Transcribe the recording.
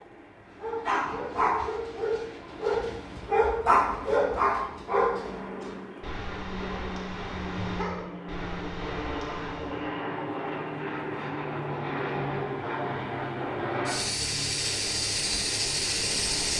(no speech)